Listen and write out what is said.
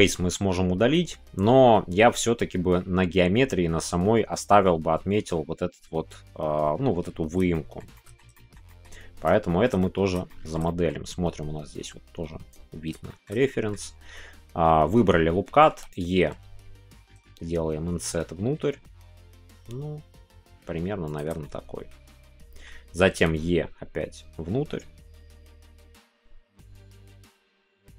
мы сможем удалить, но я все-таки бы на геометрии, на самой оставил бы, отметил вот этот вот, ну, вот эту выемку. Поэтому это мы тоже замоделим. Смотрим, у нас здесь вот тоже видно референс. Выбрали лупкат E, делаем инсет внутрь, ну, примерно, наверное, такой. Затем E опять внутрь.